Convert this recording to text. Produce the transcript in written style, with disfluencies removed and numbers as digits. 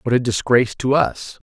What a disgrace to us.